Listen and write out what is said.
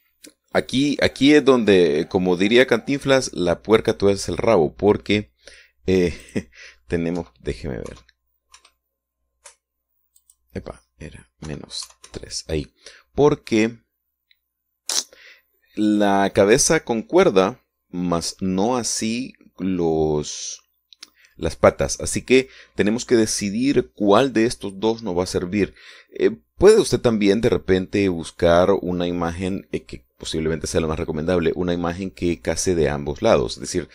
Aquí es donde, como diría Cantinflas, la puerca tuerce el rabo, porque tenemos, déjeme ver. Epa, era -3, ahí. Porque la cabeza concuerda, mas no así las patas. Así que tenemos que decidir cuál de estos dos nos va a servir. Puede usted también de repente buscar una imagen que posiblemente sea la más recomendable, una imagen que case de ambos lados. Es decir,